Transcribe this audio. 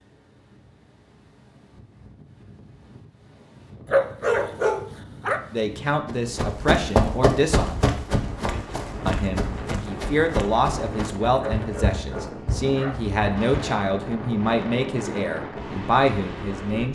They count this oppression or dishonor on him, and he feared the loss of his wealth and possessions, seeing he had no child whom he might make his heir, and by whom his name